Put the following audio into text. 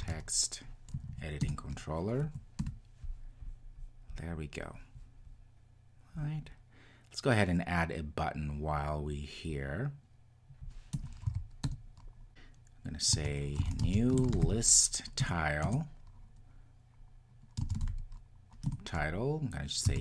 text editing controller. There we go. All right. Let's go ahead and add a button while we're here. I'm going to say new list tile. Title. I'm going to say